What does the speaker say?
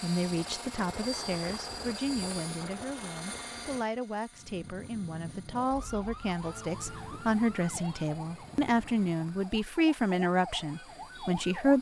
When they reached the top of the stairs, Virginia went into her room to light a wax taper in one of the tall silver candlesticks on her dressing table. One afternoon would be free from interruption when she heard